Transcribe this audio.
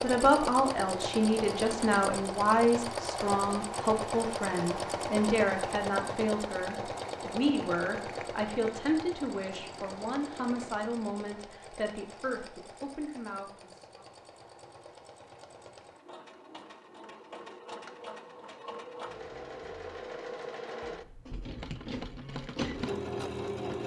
But above all else, she needed just now a wise, strong, helpful friend, and Derek had not failed her. We were. I feel tempted to wish for one homicidal moment that the earth would open her mouth.